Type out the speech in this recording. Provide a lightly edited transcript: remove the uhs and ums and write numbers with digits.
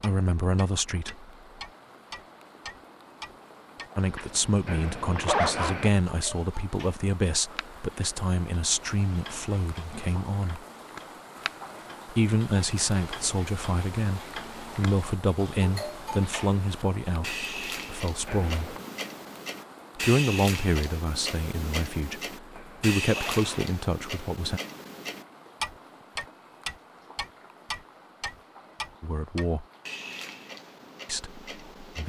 I remember another street. Panic that smoked me into consciousness as again I saw the people of the abyss, but this time in a stream that flowed and came on. Even as he sank, the soldier fired again, and Milford doubled in, then flung his body out, and fell sprawling. During the long period of our stay in the refuge, we were kept closely in touch with what was happening. We were at war.